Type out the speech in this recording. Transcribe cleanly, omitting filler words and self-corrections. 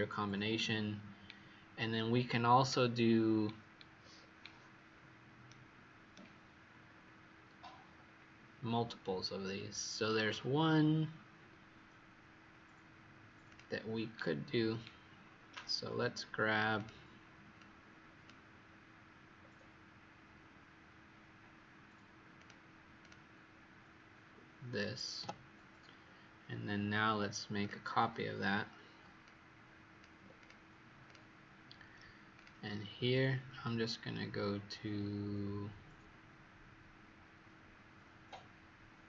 combination. And then we can also do multiples of these. So there's one that we could do. So let's grab this, and then now let's make a copy of that. And here I'm just gonna go to